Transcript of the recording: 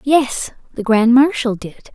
Yes, the Grand Marshal did.